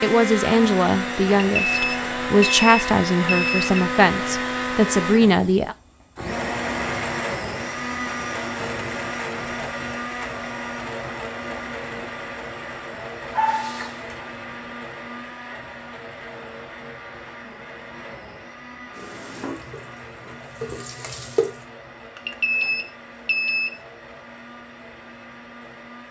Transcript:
It was as Angela, the youngest, was chastising her for some offense, that Sabrina, the